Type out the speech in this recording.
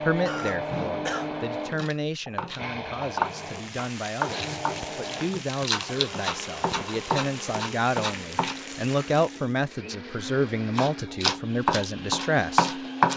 Permit, therefore, the determination of common causes to be done by others, but do thou reserve thyself for the attendance on God only, and look out for methods of preserving the multitude from their present distress.